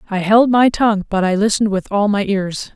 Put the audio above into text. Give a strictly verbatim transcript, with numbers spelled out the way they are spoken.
I held my tongue, but I listened with all my ears.